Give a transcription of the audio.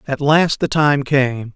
At last the time came.